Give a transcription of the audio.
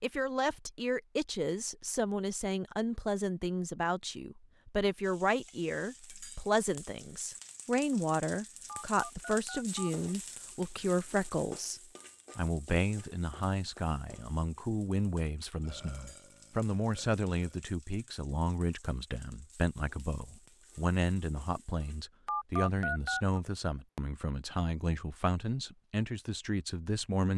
If your left ear itches, someone is saying unpleasant things about you. But if your right ear, pleasant things. Rainwater, caught the 1st of June, will cure freckles. I will bathe in the high sky among cool wind waves from the snow. From the more southerly of the two peaks, a long ridge comes down, bent like a bow. One end in the hot plains, the other in the snow of the summit. Coming from its high glacial fountains, enters the streets of this Mormon